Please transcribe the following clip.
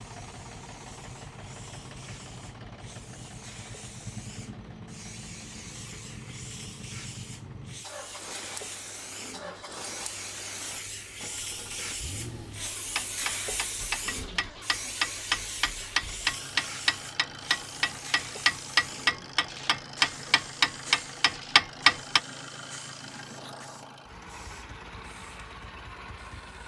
(no speech)